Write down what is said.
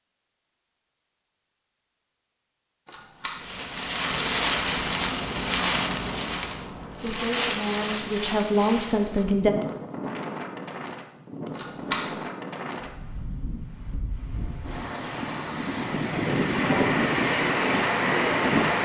The first wars, which have long since been condemned,